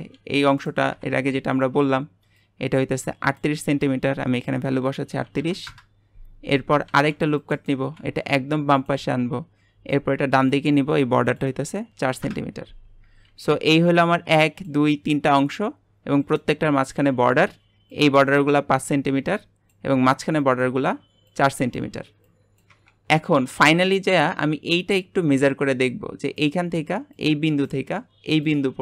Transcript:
এই অংশটা এর আগে যেটা আমরা বললাম এটা হইতেছে 38 সেন্টিমিটার, আমি এখানে ভ্যালু বসাচ্ছি 38। এরপর আরেকটা লুপ কাট নিব, এটা একদম বাম পাশে আনবো, এরপর এটা ডান দিকে নিব, এই বর্ডারটা হইতেছে 4 সেন্টিমিটার। সো এই হলো আমার 1 2 3টা অংশ এবং প্রত্যেকটার মাঝখানে বর্ডার, এই বর্ডারগুলো 5 সেন্টিমিটার এবং মাঝখানে বর্ডারগুলো 4 সেন্টিমিটার। এখন ফাইনালি যা আমি এইটা একটু মেজার করে দেখব যে এইখান থেকে এই বিন্দু থেকে এই বিন্দু